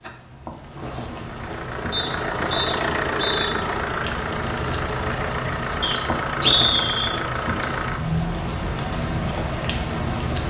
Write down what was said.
(no speech)